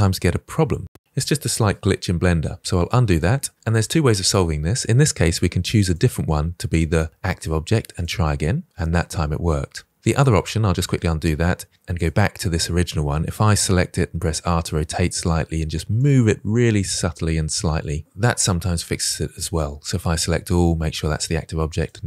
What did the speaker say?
sometimes get a problem. It's just a slight glitch in Blender. So I'll undo that. And there's two ways of solving this. In this case, we can choose a different one to be the active object and try again. And that time it worked. The other option, I'll just quickly undo that and go back to this original one. If I select it and press R to rotate slightly and just move it really subtly and slightly, that sometimes fixes it as well. So if I select all, make sure that's the active object,